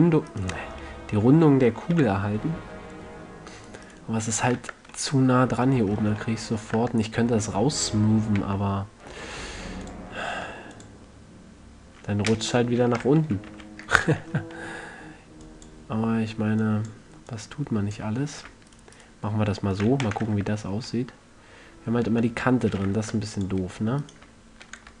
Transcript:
die Rundung der Kugel erhalten. Aber es ist halt zu nah dran hier oben, dann kriege ich sofort und ich könnte das rausmoven, aber dann rutscht halt wieder nach unten. Aber ich meine, was tut man nicht alles? Machen wir das mal so, mal gucken, wie das aussieht. Wir haben halt immer die Kante drin, das ist ein bisschen doof, ne?